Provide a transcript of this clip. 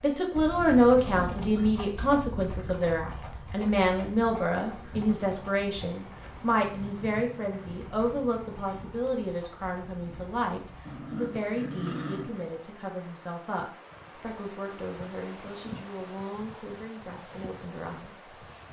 They took little or no account of the immediate consequences of their act, and a man like Milburgh, in his desperation, might in his very frenzy overlook the possibility of his crime coming to light through the very deed he had committed to cover himself up. Freckles worked over her until she drew a long, quivering breath and opened her eyes.